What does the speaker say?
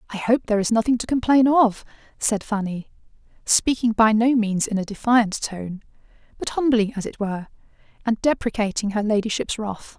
"I hope there is nothing to complain of," said Fanny, speaking by no means in a defiant tone, but humbly, as it were, and deprecating her ladyship's wrath.